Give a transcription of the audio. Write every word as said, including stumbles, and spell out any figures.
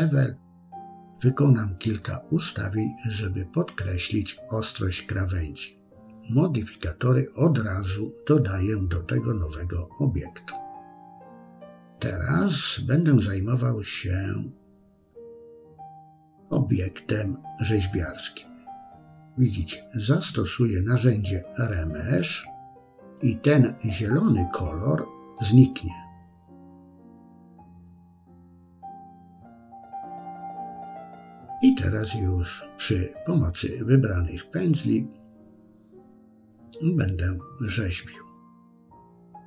Ewel. Wykonam kilka ustawień, żeby podkreślić ostrość krawędzi. Modyfikatory od razu dodaję do tego nowego obiektu. Teraz będę zajmował się obiektem rzeźbiarskim. Widzicie, zastosuję narzędzie Remesz i ten zielony kolor zniknie. I teraz już przy pomocy wybranych pędzli będę rzeźbił.